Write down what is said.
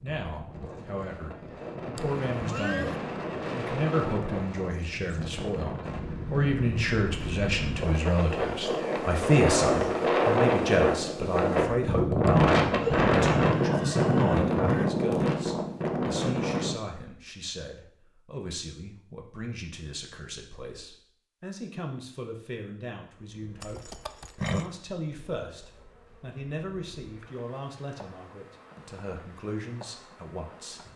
Now, however, the poor man was done with it, and could never hope to enjoy his share of the spoil, or even ensure its possession to his relatives. I fear, son, I may be jealous, but I am afraid Hope will die. Too much of the same mind about his girls. As soon as she saw him, she said, "O Vasily, what brings you to this accursed place?" "As he comes full of fear and doubt," resumed Hope, "I must tell you first that he never received your last letter, Margaret." To her conclusions at once.